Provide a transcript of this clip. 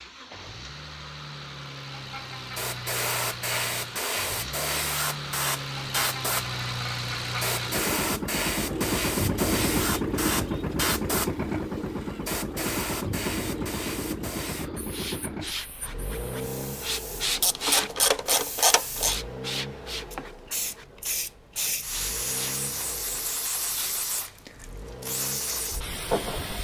(no speech)